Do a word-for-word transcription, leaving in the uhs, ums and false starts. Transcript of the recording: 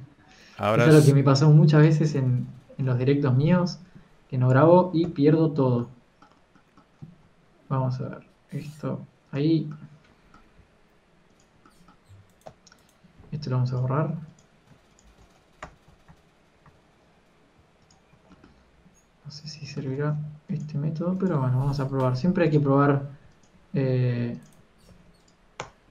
Ahora Eso es lo que me pasó muchas veces en, en los directos míos, que no grabo y pierdo todo. Vamos a ver. Esto ahí. Esto lo vamos a borrar. No sé si servirá este método, pero bueno, vamos a probar. Siempre hay que probar eh,